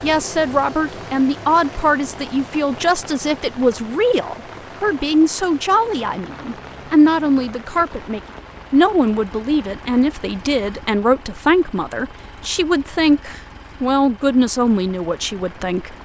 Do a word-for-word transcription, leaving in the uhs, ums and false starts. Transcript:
Yes, said Robert, and the odd part is that you feel just as if it was real. Her being so jolly, I mean. And not only the carpet making. No one would believe it, and if they did, and wrote to thank Mother, she would think, well, goodness only knew what she would think.